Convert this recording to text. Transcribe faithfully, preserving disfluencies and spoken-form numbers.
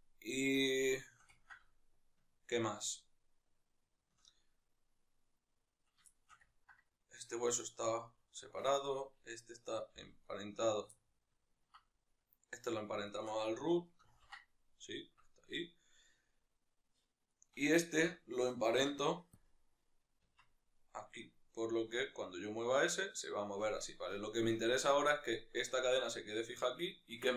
Y... ¿qué más? Este hueso está separado, este está emparentado. Este lo emparentamos al root, sí, está ahí. Y este lo emparento aquí, por lo que cuando yo mueva ese se va a mover así, ¿vale? Lo que me interesa ahora es que esta cadena se quede fija aquí y que